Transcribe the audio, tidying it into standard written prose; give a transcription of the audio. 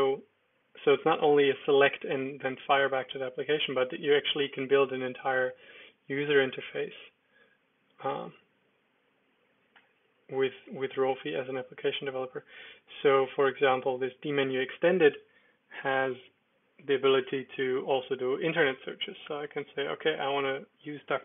So it's not only a select and then fire back to the application, but you actually can build an entire user interface with Rolfi as an application developer. So for example, this dmenu extended has the ability to also do internet searches. So I can say, okay, I want to use